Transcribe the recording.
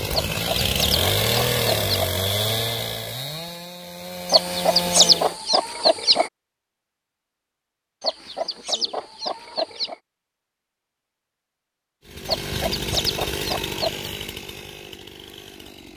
(no speech)